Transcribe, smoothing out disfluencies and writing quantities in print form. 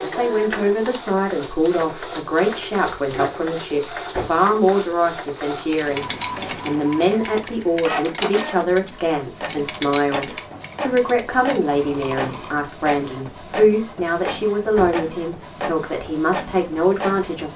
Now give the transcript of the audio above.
As they went over the side and pulled off, a great shout went up from the ship, far more derisive than cheering, and the men at the oars looked at each other askance and smiled. "Do you regret coming, Lady Mary?" asked Brandon, who, now that she was alone with him, felt that he must take no advantage of